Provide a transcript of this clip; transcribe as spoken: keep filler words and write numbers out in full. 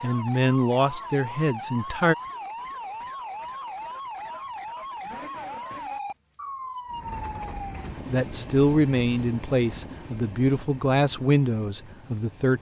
and men lost their heads entirely. That still remained in place of the beautiful glass windows of the thirteenth